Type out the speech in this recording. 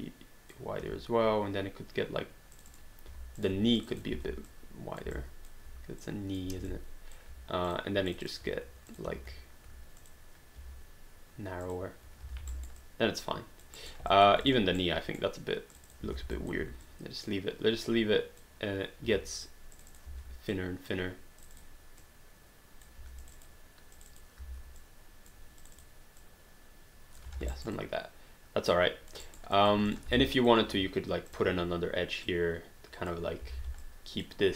wider as well, and then it could get like, the knee could be a bit wider. It's a knee, isn't it? And then it just get like narrower. Then it's fine. Even the knee, I think that's looks a bit weird. Let's just leave it, and it gets thinner and thinner. Yeah, something like that. That's all right. And if you wanted to, you could like put in another edge here to kind of like keep this